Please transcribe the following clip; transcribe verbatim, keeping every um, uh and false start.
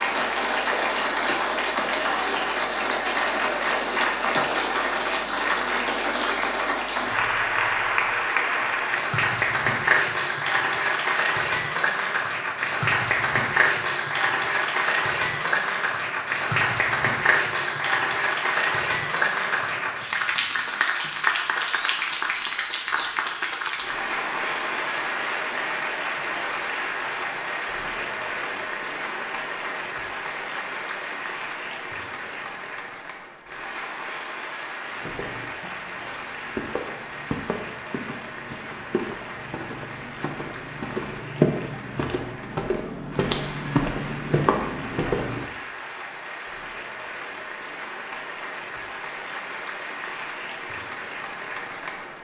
(no speech)